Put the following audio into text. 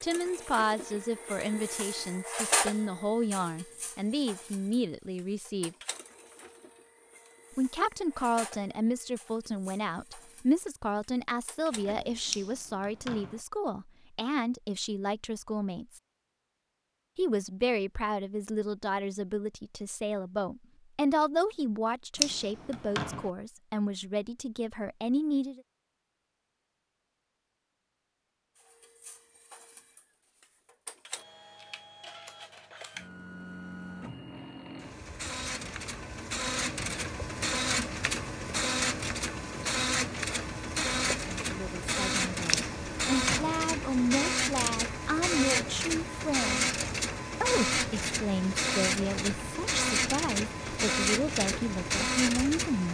Timmons paused as if for invitations to spin the whole yarn, and these he immediately received. When Captain Carleton and Mr. Fulton went out, Mrs. Carleton asked Sylvia if she was sorry to leave the school, and if she liked her schoolmates. He was very proud of his little daughter's ability to sail a boat, and although he watched her shape the boat's course and was ready to give her any needed true friend. "Oh!" exclaimed Sylvia with such surprise that the little darky looked at her longingly.